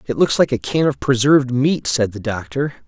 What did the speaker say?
"It looks like a can of preserved meat," said the doctor.